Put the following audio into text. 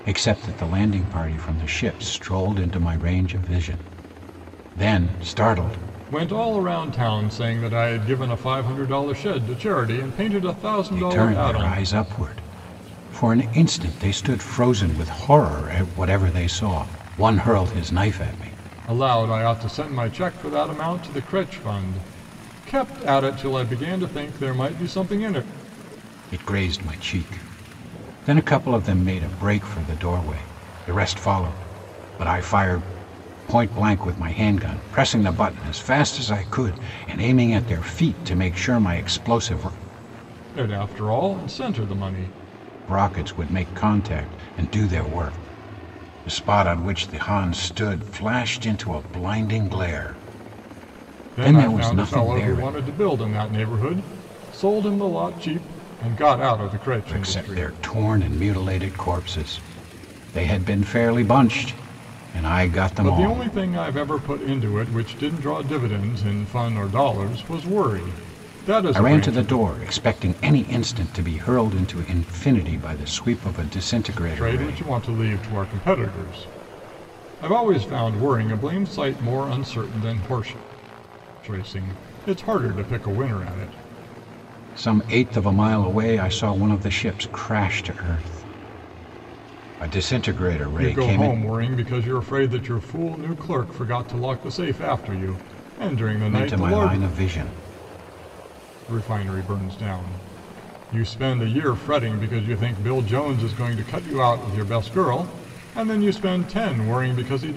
except that the landing party from the ship strolled into my range of vision. Then, startled, went all around town saying that I had given a $500 shed to charity and painted a $1,000 add-on. They turned their eyes upward. For an instant they stood frozen with horror at whatever they saw. One hurled his knife at me. Aloud, I ought to send my check for that amount to the Kretsch Fund. Kept at it till I began to think there might be something in it. It grazed my cheek. Then a couple of them made a break for the doorway. The rest followed, but I fired point blank with my handgun, pressing the button as fast as I could and aiming at their feet to make sure my explosive... And after all, center the money. Rockets would make contact and do their work. The spot on which the Hans stood flashed into a blinding glare. Then there was nothing there. Who wanted to build in that neighborhood, sold him the lot cheap, and got out of the Kretsch industry. Except their torn and mutilated corpses. They had been fairly bunched, and I got them all. But the only thing I've ever put into it which didn't draw dividends in fun or dollars was worry. That is I ran to the door, expecting any instant to be hurled into infinity by the sweep of a disintegrator ray. Trade what you want to leave to our competitors. I've always found worrying a blamed sight more uncertain than horse racing. It's harder to pick a winner at it. Some 1/8 of a mile away, I saw one of the ships crash to Earth. A disintegrator ray came in. You go home worrying because you're afraid that your fool new clerk forgot to lock the safe after you. And during the night, into my line of vision. Refinery burns down. You spend a year fretting because you think Bill Jones is going to cut you out with your best girl, and then you spend 10 worrying because he